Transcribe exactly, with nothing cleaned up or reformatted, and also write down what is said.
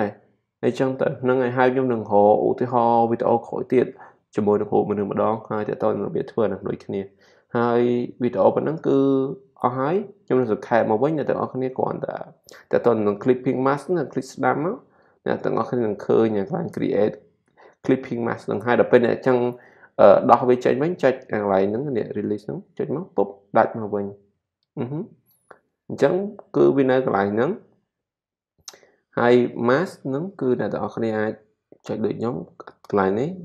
này hay chẳng tới năng ngày hai nhung đường hồ u thì ho video khỏi tiền cho môi đường hồ mình đừng mà đón hai thì tôi là biết thừa là đối kia hai video vẫn đang cứ ở hai trong là sự khai mà với nhà tự ở cái còn làแต่ตอนนั้น clipping mask นั่น clip ดำนะเนี่ยแต่ก็คือหนึ่งเคยอย่างการ create clipping mask หนึ่งให้เราเป็นเนี่ยจังเอ่อดอกไปใจมันใจอะไรนั่นเนี่ย release นั่นใจมันปุ๊บดัดมาវិញจังคือวินัยอะไรนั่นให้ mask นั่นคือแต่ต่อไปใจโดยnhómอะไรนี้